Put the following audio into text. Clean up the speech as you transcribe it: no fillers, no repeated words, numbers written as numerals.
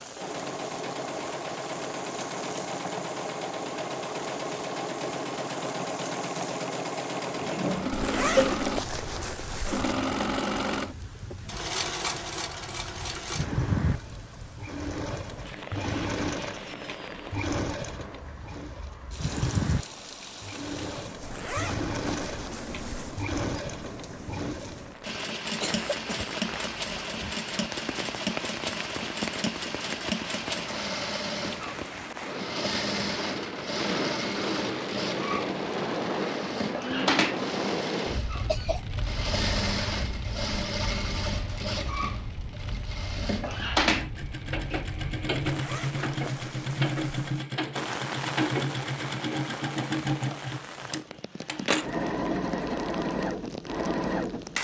(no speech)